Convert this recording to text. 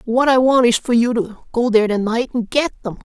What I want is for you to go there tonight and get them.